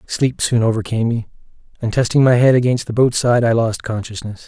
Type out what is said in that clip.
Sleep soon overcame me, and testing my head against the boat's side, I lost consciousness.